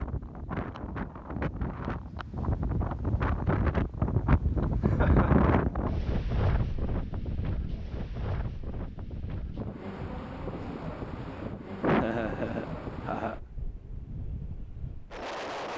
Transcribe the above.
(no speech)